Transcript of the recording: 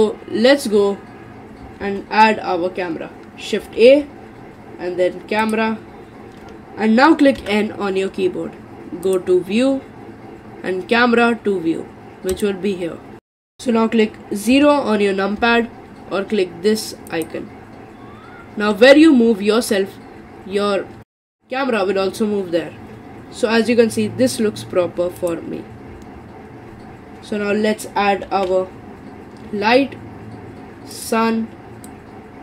So let's go and add our camera. Shift A and then camera, and now click N on your keyboard. Go to view and camera to view, which will be here. So now click 0 on your numpad or click this icon. Now where you move yourself, your camera will also move there. So as you can see, this looks proper for me. So now let's add our light, sun,